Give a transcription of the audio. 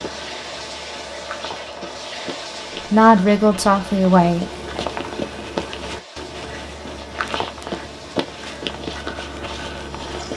Nod wriggled softly away.